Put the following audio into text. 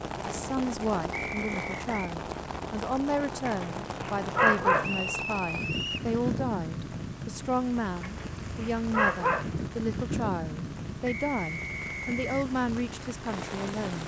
the sun's wife and a little child, and on their return, by the favour of the Most High, they all died. The strong man, the young mother, the little child, they died, and the old man reached his country alone.